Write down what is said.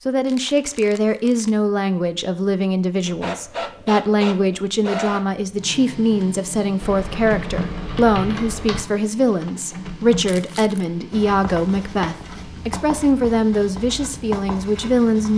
So that in Shakespeare there is no language of living individuals, that language which in the drama is the chief means of setting forth character. Lone, who speaks for his villains, Richard, Edmund, Iago, Macbeth, expressing for them those vicious feelings which villains